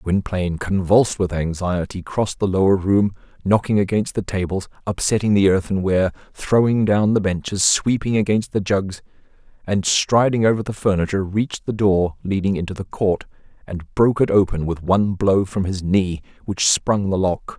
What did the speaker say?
Gwynplaine, convulsed with anxiety, crossed the lower room, knocking against the tables, upsetting the earthenware, throwing down the benches, sweeping against the jugs, and striding over the furniture, reached the door leading into the court, and broke it open with one blow from his knee, which sprung the lock.